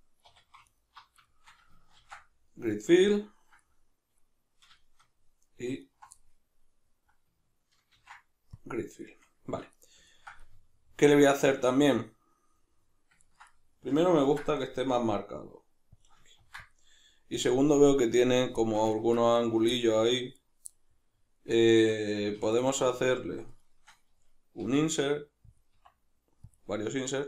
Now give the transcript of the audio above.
grid fill y grid fill. Vale. ¿Qué le voy a hacer también? Primero me gusta que esté más marcado. Y segundo veo que tiene como algunos angulillos ahí. Podemos hacerle un insert, varios inserts.